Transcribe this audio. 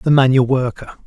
the manual worker.